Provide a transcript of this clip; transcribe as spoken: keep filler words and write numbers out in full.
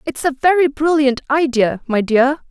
It's a very brilliant idea, my dear.